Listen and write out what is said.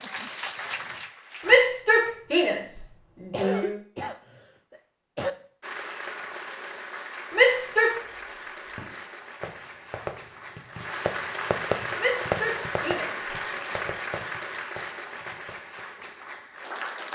Mr. Penis, do you? Mr. Penis.